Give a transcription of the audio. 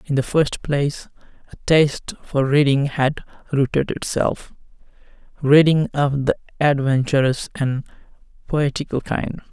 In the first place, a taste for reading had rooted itself. Reading of the adventurous and poetical kind.